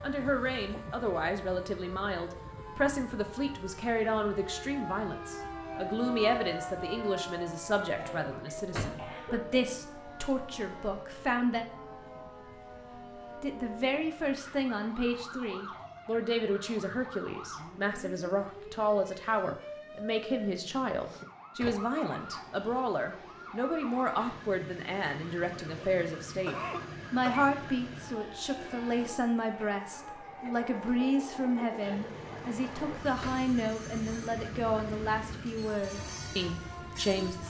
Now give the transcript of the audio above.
Under her reign, otherwise relatively mild, pressing for the fleet was carried on with extreme violence, a gloomy evidence that the Englishman is a subject rather than a citizen. But this torture book found that the very first thing on page 3. Lord David would choose a Hercules, massive as a rock, tall as a tower, and make him his child. She was violent, a brawler, nobody more awkward than Anne in directing affairs of state. My heart beat so it shook the lace on my breast, like a breeze from heaven, as he took the high note and then let it go on the last few words. James